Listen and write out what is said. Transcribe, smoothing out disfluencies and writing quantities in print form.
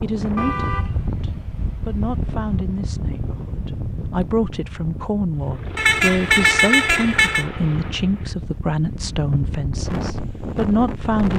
It is a native plant, but not found in this neighbourhood. I brought it from Cornwall, where it is so plentiful in the chinks of the granite stone fences, but not found in